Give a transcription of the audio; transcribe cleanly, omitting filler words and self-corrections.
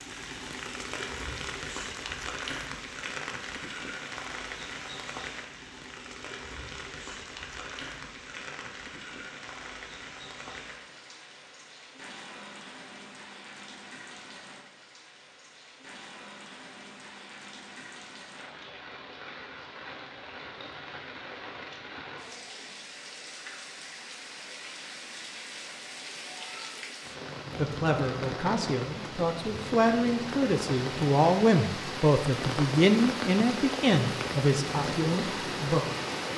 The clever Boccaccio talks with flattering courtesy to all women, both at the beginning and at the end of his opulent book.